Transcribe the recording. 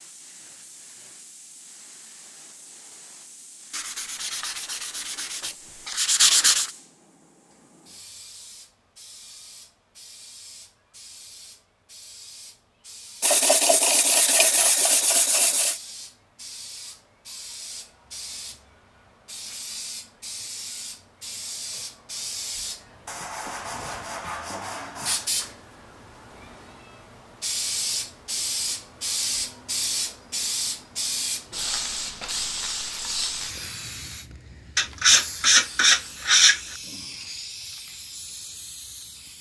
(no speech)